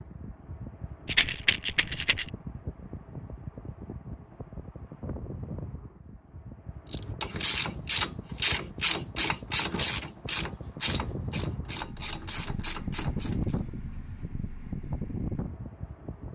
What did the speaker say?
(no speech)